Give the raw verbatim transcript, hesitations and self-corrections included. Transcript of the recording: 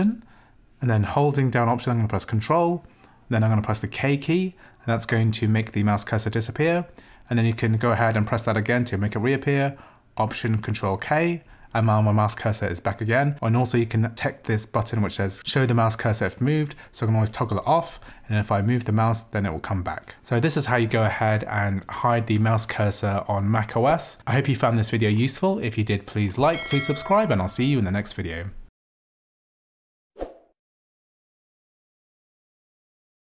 and then holding down Option, I'm going to press Control, then I'm going to press the K key, and that's going to make the mouse cursor disappear. And then you can go ahead and press that again to make it reappear, Option, Control K, and now my mouse cursor is back again. And also you can check this button which says show the mouse cursor if moved, so I can always toggle it off, and if I move the mouse then it will come back. So this is how you go ahead and hide the mouse cursor on macOS. I hope you found this video useful. If you did, please like, please subscribe, and I'll see you in the next video.